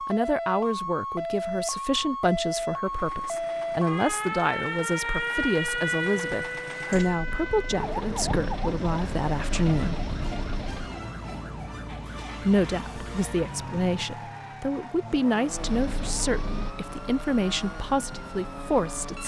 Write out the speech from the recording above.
Another hour's work would give her sufficient bunches for her purpose, and unless the dyer was as perfidious as Elizabeth, her now purple jacket and skirt would arrive that afternoon. No doubt was the explanation, though it would be nice to know for certain if the information positively forced itself